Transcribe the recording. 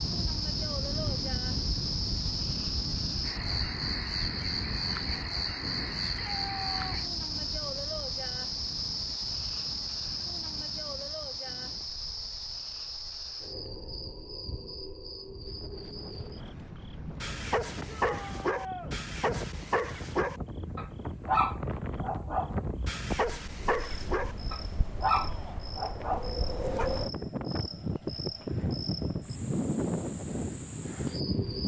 (no speech)